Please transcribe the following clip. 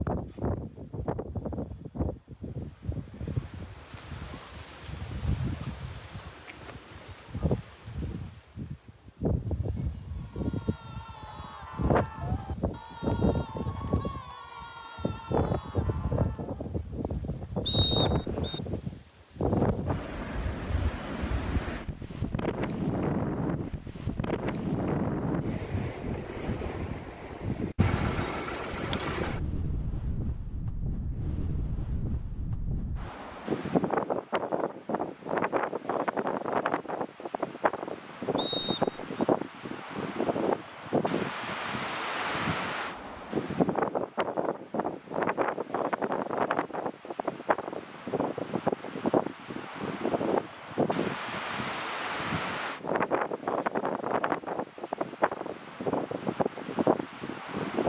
(no speech)